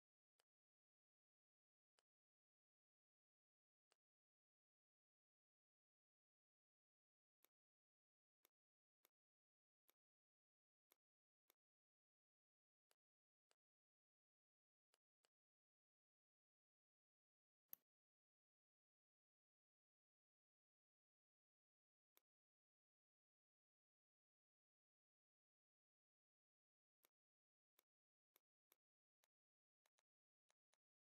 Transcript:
(no speech)